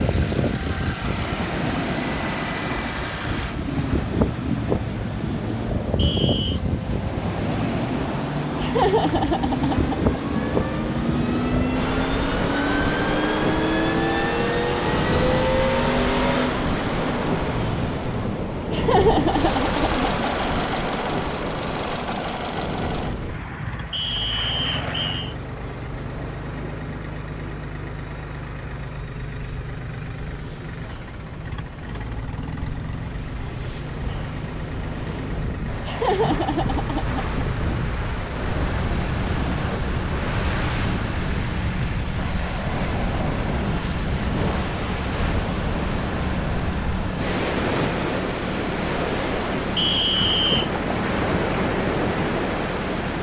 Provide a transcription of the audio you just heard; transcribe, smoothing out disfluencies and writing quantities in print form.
(no speech)